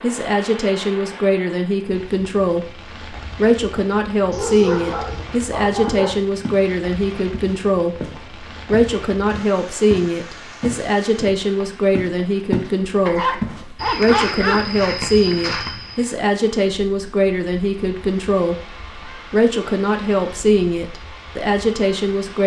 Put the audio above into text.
His agitation was greater than he could control. Rachel could not help seeing it. His agitation was greater than he could control. Rachel could not help seeing it. His agitation was greater than he could control. Rachel could not help seeing it. His agitation was greater than he could control. Rachel could not help seeing it. The agitation was greater.